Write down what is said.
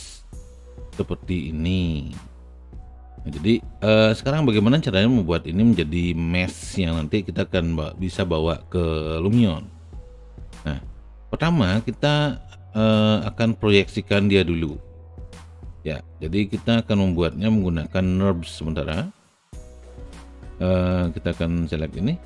seperti ini. Nah, jadi sekarang bagaimana caranya membuat ini menjadi mesh yang nanti kita akan bisa bawa ke Lumion. Nah, pertama kita akan proyeksikan dia dulu ya. Jadi kita akan membuatnya menggunakan NURBS sementara. Kita akan select ini,